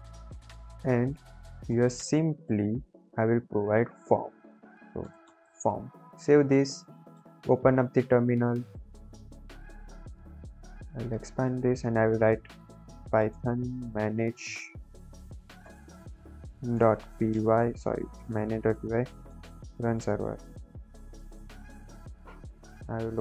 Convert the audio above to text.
and here simply I will provide form. So form, save this, open up the terminal. I'll expand this and I will write python manage.py run server. I will